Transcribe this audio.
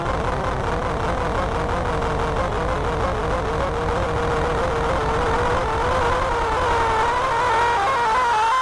(no speech)